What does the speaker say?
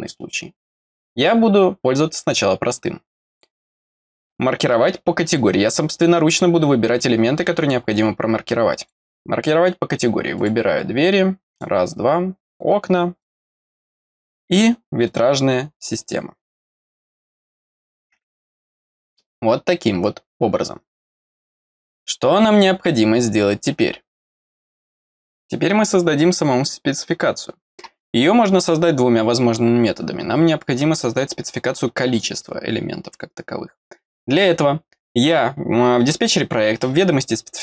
случай. Я буду пользоваться сначала простым. Маркировать по категории. Я собственноручно буду выбирать элементы, которые необходимо промаркировать. Маркировать по категории. Выбираю двери, 1, 2, окна и витражная система. Вот таким вот образом. Что нам необходимо сделать теперь? Теперь мы создадим саму спецификацию. Ее можно создать двумя возможными методами. Нам необходимо создать спецификацию количества элементов как таковых. Для этого я в диспетчере проекта в ведомости спецификации